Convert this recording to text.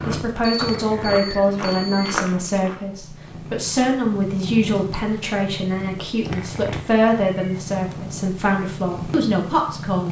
His proposal was all very plausible and nice on the surface, but Cernan, with his usual penetration and acuteness, looked further than the surface and found a flaw. "There was no pot to call me